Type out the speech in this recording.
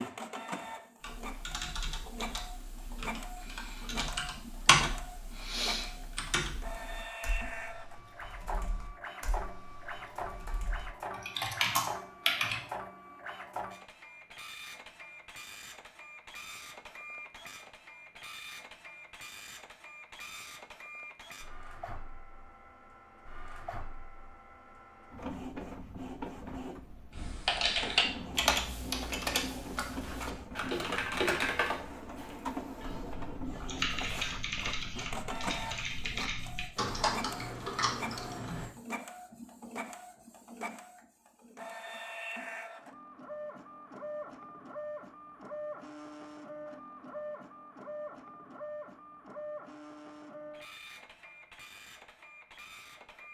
(no speech)